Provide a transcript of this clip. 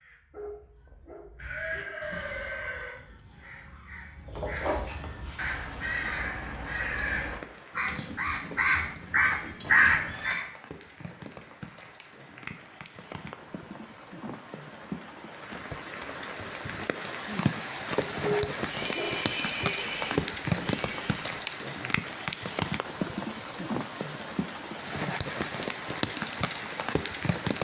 (no speech)